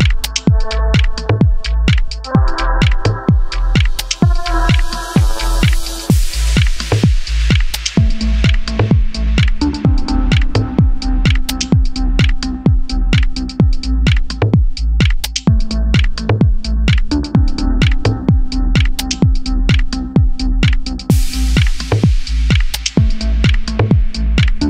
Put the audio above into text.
(no speech)